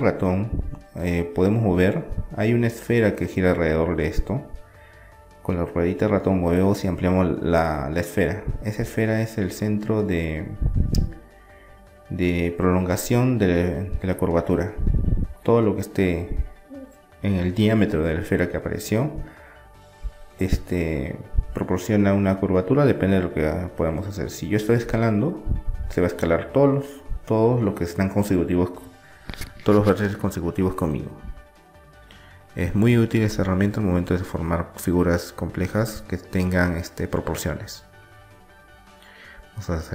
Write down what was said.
ratón podemos mover. Hay una esfera que gira alrededor de esto. Con la ruedita del ratón movemos y ampliamos la esfera. Esa esfera es el centro de prolongación de la curvatura. Todo lo que esté en el diámetro de la esfera que apareció proporciona una curvatura, depende de lo que podamos hacer. Si yo estoy escalando, se va a escalar todos los que están consecutivos, todos los vértices consecutivos conmigo. Es muy útil esta herramienta al momento de formar figuras complejas que tengan proporciones. Vamos a hacer